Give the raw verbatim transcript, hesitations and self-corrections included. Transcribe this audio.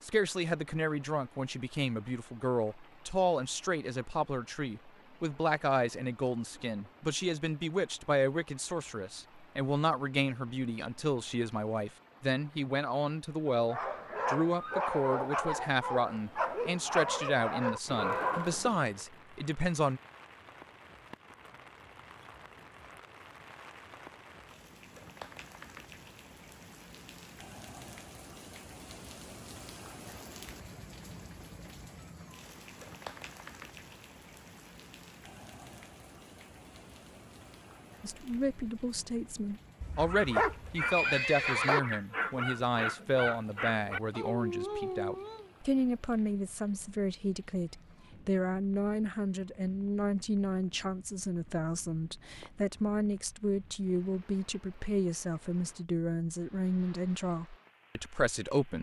Scarcely had the canary drunk when she became a beautiful girl, tall and straight as a poplar tree, with black eyes and a golden skin. But she has been bewitched by a wicked sorceress, and will not regain her beauty until she is my wife." Then he went on to the well, drew up the cord which was half rotten, and stretched it out in the sun. And besides, it depends on a reputable statesman. Already, he felt that death was near him when his eyes fell on the bag where the oranges peeped out. Turning upon me with some severity, he declared, "There are nine hundred ninety-nine chances in a thousand that my next word to you will be to prepare yourself for Mister Durand's arraignment and trial." To press it open.